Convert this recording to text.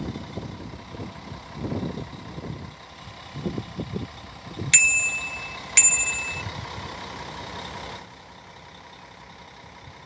(no speech)